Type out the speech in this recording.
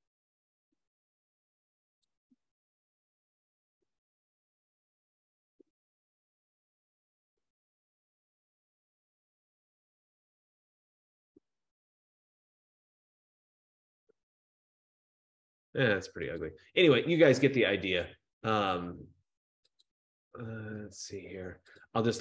That's pretty ugly. Anyway, you guys get the idea. Let's see here. I'll just